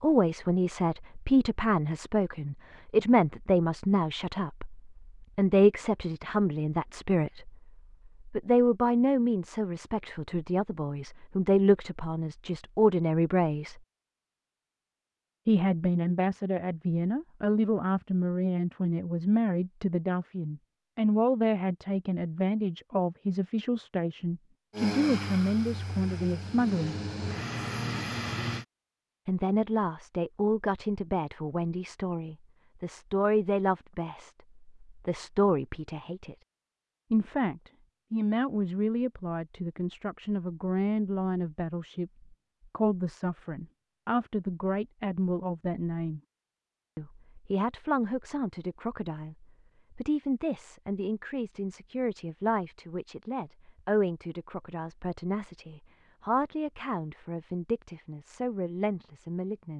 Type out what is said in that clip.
Always when he said, "Peter Pan has spoken," it meant that they must now shut up, and they accepted it humbly in that spirit. But they were by no means so respectful to the other boys, whom they looked upon as just ordinary braves. He had been ambassador at Vienna a little after Marie Antoinette was married to the Dauphin, and Walder had taken advantage of his official station to do a tremendous quantity of smuggling. And then at last they all got into bed for Wendy's story, the story they loved best, the story Peter hated. In fact, the amount was really applied to the construction of a grand line of battleship called the Suffren, after the great admiral of that name. He had flung hooks on to the crocodile, but even this and the increased insecurity of life to which it led, owing to the crocodile's pertinacity, hardly account for a vindictiveness so relentless and malignant.